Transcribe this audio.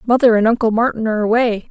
Mother and Uncle Martin are away.